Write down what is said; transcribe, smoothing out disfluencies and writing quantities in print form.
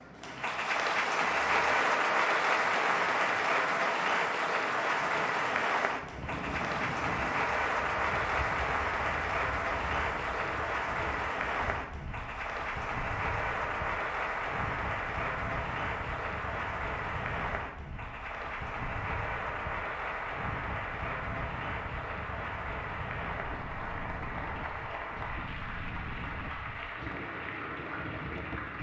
(no speech)